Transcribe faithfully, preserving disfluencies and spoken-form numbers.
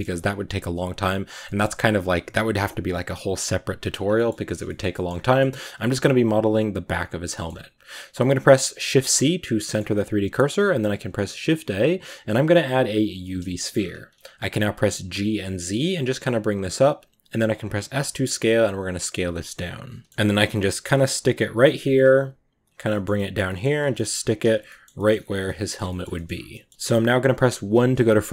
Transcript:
because that would take a long time, and that's kind of like, that would have to be like a whole separate tutorial because it would take a long time. I'm just going to be modeling the back of his helmet. So I'm going to press Shift C to center the three D cursor, and then I can press Shift A, and I'm going to add a U V sphere. I can now press G and Z and just kind of bring this up, and then I can press S to scale, and we're going to scale this down. And then I can just kind of stick it right here, kind of bring it down here, and just stick it right where his helmet would be. So I'm now going to press one to go to front.